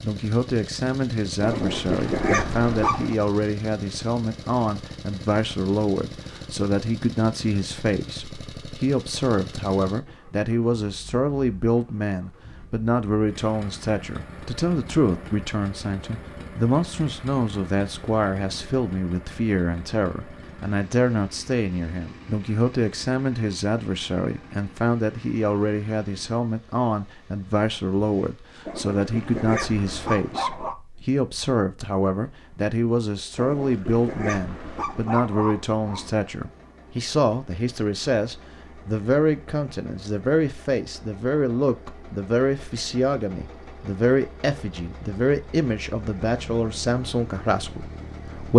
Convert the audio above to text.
Don Quixote examined his adversary and found that he already had his helmet on and visor lowered, so that he could not see his face. He observed, however, that he was a sturdily built man, but not very tall in stature. "To tell the truth," returned Sancho, "the monstrous nose of that squire has filled me with fear and terror, and I dare not stay near him." Don Quixote examined his adversary and found that he already had his helmet on and visor lowered, so that he could not see his face. He observed, however, that he was a sturdily built man, but not very tall in stature. He saw, the history says, the very countenance, the very face, the very look, the very physiognomy, the very effigy, the very image of the bachelor Samson Carrasco.